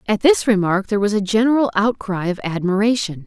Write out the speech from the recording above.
At this remark there was a general outcry of admiration.